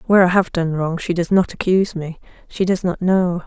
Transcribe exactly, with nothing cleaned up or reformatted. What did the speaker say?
Where I have done wrong, she does not accuse me. She does not know.